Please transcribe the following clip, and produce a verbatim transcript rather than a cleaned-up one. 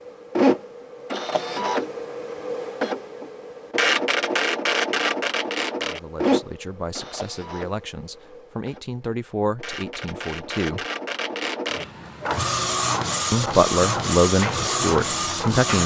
The legislature by successive re-elections from eighteen thirty-four to eighteen forty-two. Butler, Logan, Stewart, Kentucky